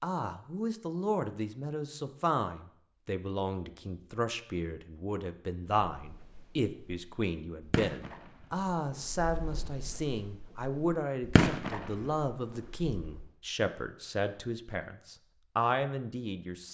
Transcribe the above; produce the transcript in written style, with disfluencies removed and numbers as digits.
Ah, who is the lord of these meadows so fine? They belong to King Thrushbeard, and would have been thine, if his queen you had been. Ah, sad must I sing, I would I had accepted the love of the king. Shepherd said to his parents, I am indeed your